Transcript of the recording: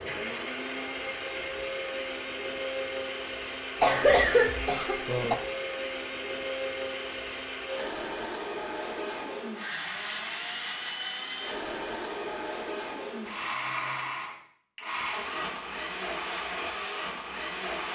Mm.